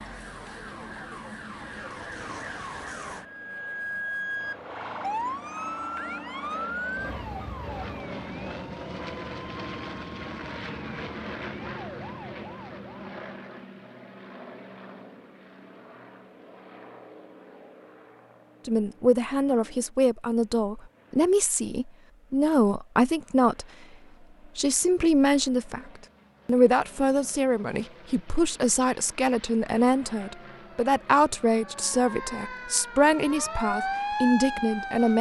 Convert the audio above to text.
With the handle of his whip on the door. Let me see. No, I think not. She simply mentioned the fact. And without further ceremony, he pushed aside the skeleton and entered. But that outraged servitor sprang in his path, indignant and amazed.